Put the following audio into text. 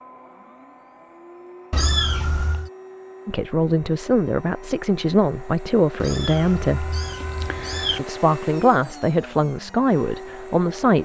It gets rolled into a cylinder about 6 inches long by 2 or 3 in diameter. With sparkling glass they had flung skyward. On the site